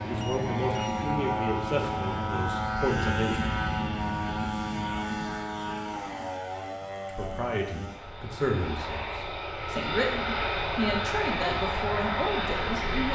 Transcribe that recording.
is one of the most conveniently accessible of those points of entry. Propriety could serve themselves. St. Written. He had tried that before in old days, but he